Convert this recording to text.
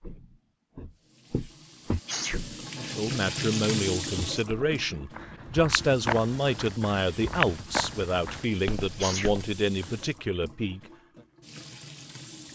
matrimonial consideration, just as one might admire the Alps without feeling that one wanted any particular peak.